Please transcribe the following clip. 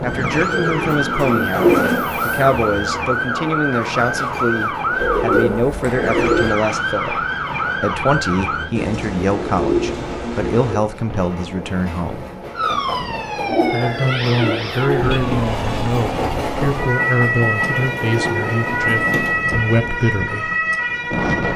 After jerking him from his pony, however, the cowboys, though continuing their shouts of glee, had made no further effort to molest Philip. At 20, he entered Yale College, but ill health compelled his return home. I have done wrong, very, very wrong, I know. Here poor Arabella took her face in her handkerchief and wept bitterly.